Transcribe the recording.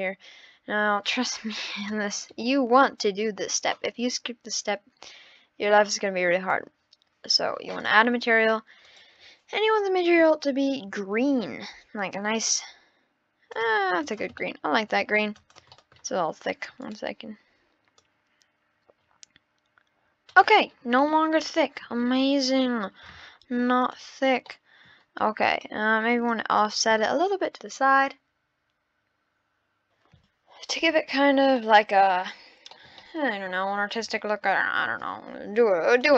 here. Now, trust me in this. You want to do this step. If you skip this step, your life is going to be really hard. So, you want to add a material. And you want the material to be green. Like a nice... that's a good green. I like that green. It's a little thick. 1 second. Okay, no longer thick. Amazing. Not thick. Okay, maybe we want to offset it a little bit to the side to give it kind of like a, I don't know, an artistic look. I don't know. Do